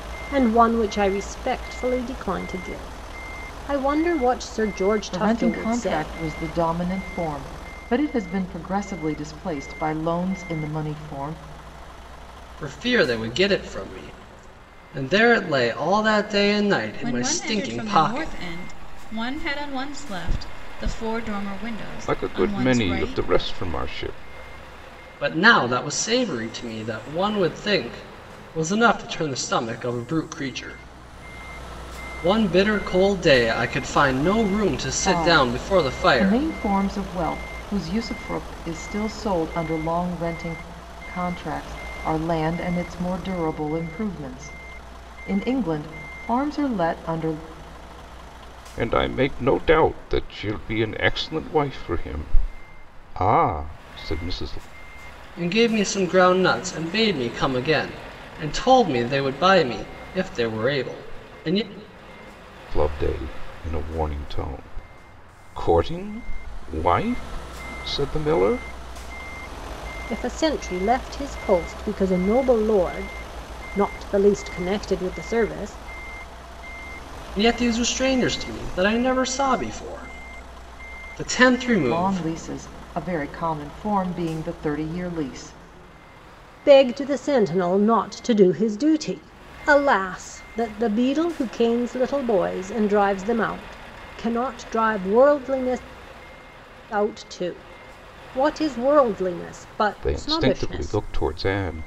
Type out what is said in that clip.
and one which I respectfully decline to give. I wonder what Sir George Tufto would say. The renting contract was the dominant form, but it has been progressively displaced by loans in the money form. For fear they would get it from me. And there it lay all that day and night in my stinking pocket. One had on one's left the 4 dormer windows, like a good many of the rest from our ship. But now that was savory to me that one would think was enough to turn the stomach of a brute creature. One bitter cold day I could find no room to sit down before the fire. The main forms of wealth, whose usufruct is still sold under long renting contracts, are land and its more durable improvements. In England, farms are let under... And I make no doubt that she'll be an excellent wife for him. Ah, said Mrs. And gave me some ground nuts and bade me come again, and told me they would buy me if they were able. And yet... Loveday, in a warning tone. Courting? Wife? Said the miller. If a sentry left his post because a noble lord, not the least connected with the service... And yet these were strangers to me that I never saw before. The 10th remove. Long leases, a very common form being the 30-year lease. Begged the sentinel not to do his duty. Alas, that the beadle who canes little boys and drives them out, cannot drive worldliness out too. What is worldliness but snobbishness? They instinctively look towards Anne.